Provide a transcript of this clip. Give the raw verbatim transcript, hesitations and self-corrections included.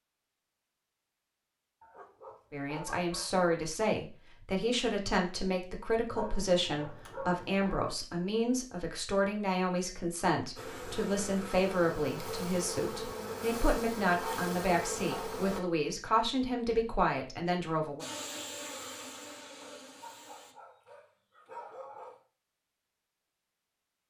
Experience, I am sorry to say that he should attempt to make the critical position of Ambrose a means of extorting Naomi's consent to listen favorably to his suit. They put McNutt on the back seat with Louise, cautioned him to be quiet, and then drove away.